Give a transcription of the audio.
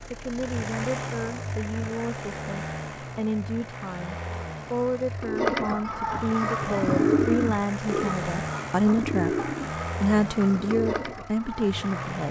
The committee rendered her the usual assistance, and in due time forwarded her on to Queen Victoria's free land in Canada, caught in a trap, and had to endure amputation of the leg.